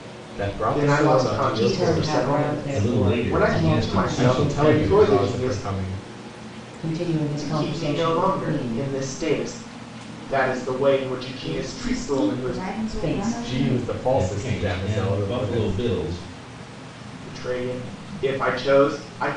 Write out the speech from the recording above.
that brought the cells onto your receptor a little later. When I came to myself, I enjoyed the coming. Continuing this conversation. He no longer in this status. That is the way in which Eugenius treats the woman who is face. She was the falsest example of the Buffalo Bills. Betrayed him. If I chose, I